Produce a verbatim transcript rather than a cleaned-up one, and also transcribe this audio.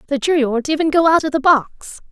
The jury won't even go out of the box.